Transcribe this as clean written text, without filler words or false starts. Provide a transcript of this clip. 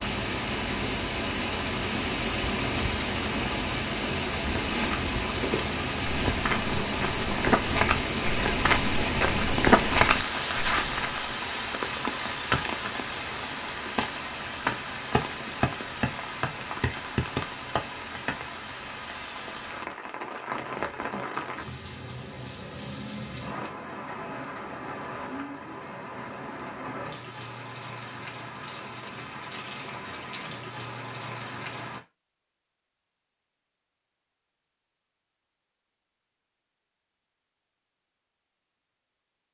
(no speech)